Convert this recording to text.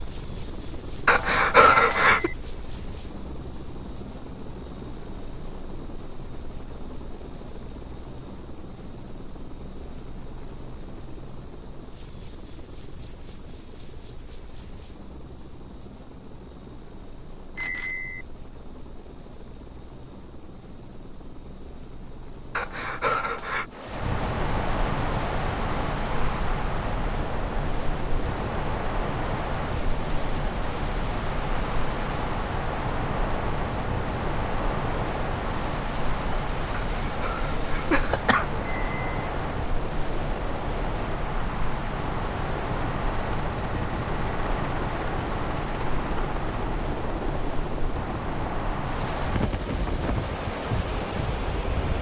(no speech)